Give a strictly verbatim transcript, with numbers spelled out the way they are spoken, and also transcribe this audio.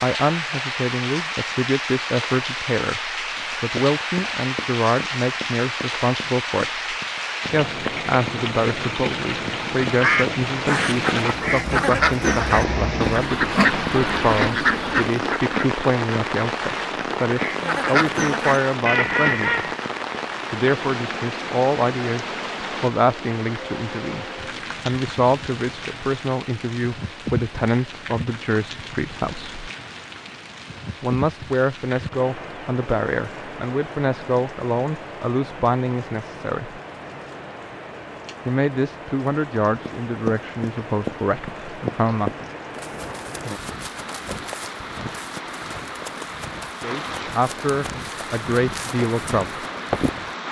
I unhesitatingly attribute this effort to Taylor, but Wilson and Gerard make Mears responsible for it. Yes, answered the barrister boldly, for he guessed that Missus Benkeaton would suffer back into the house like a rabbit through its burrow, did he speak too plainly at the outset. That is, always to inquire about a friend of mine. He therefore dismissed all ideas of asking Link to intervene, and resolved to risk a personal interview with the tenant of the Jersey Street house. One must wear finnesko on the barrier, and with finnesko alone, a loose binding is necessary. He made this two hundred yards in the direction he supposed correct, and found nothing. After a great deal of trouble.